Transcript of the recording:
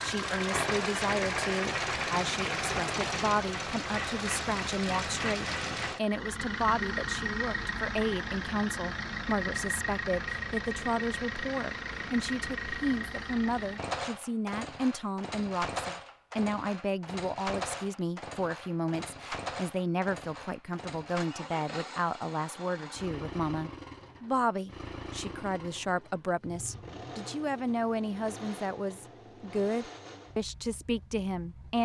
She earnestly desired to, as she expressed it to Bobby, come up to the scratch and walk straight. And it was to Bobby that she looked for aid and counsel. Margaret suspected that the Trotters were poor, and she took pains that her mother should see Nat and Tom and Roxy. And now I beg you will all excuse me for a few moments, as they never feel quite comfortable going to bed without a last word or two with Mama. Bobby, she cried with sharp abruptness, did you ever know any husbands that was good? Wished to speak to him.